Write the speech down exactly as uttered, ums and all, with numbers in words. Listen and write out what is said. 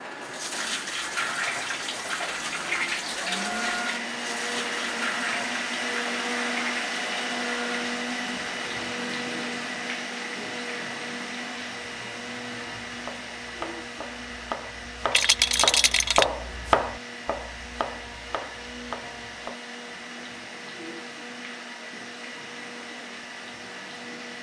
(no speech)